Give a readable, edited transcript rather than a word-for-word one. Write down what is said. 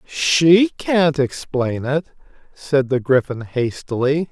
"She can't explain it," said the Gryphon hastily.